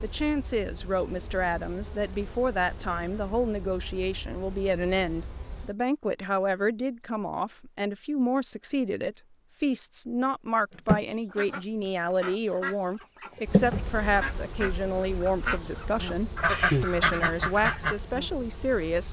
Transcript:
"The chance is," wrote Mr. Adams, "that before that time the whole negotiation will be at an end." The banquet, however, did come off, and a few more succeeded it, feasts not marked by any great geniality or warmth, except perhaps occasionally warmth of discussion. The commissioners waxed especially serious